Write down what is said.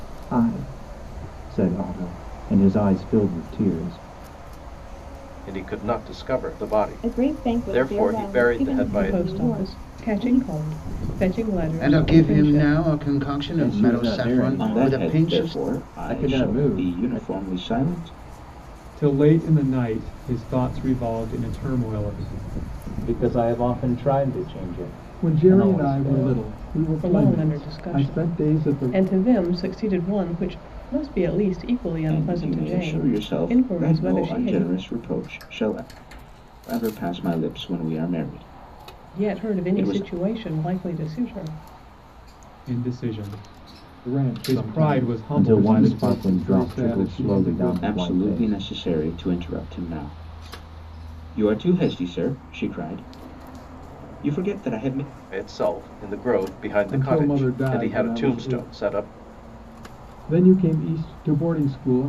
"I," said Otto, and his eyes filled with tears. And he could not discover the body. A great banquet. Therefore he buried the head by the post office, catching cold, fetching letters. And I'll give him now a concoction of meadow saffron with a pinch of... I could not be uniformly silent. Till late in the night, his thoughts revolved in a turmoil of it. Because I have often tried to change it. When Jerry and I were little, we were playmates. I spent days at the... And to them succeeded one which must be at least equally unpleasant to Jane. Assure yourself that no ungenerous reproach shall ever pass my lips when we are married. Yet heard of any situation likely to suit her. Indecision. His pride was humbled until one sparkling drop trickled slowly down the absolutely necessary to interrupt him now. "You are too hasty, sir," she cried. "You forget that I have itself in the grove behind the cottage, and he had a tombstone set up. Then you came east to boarding school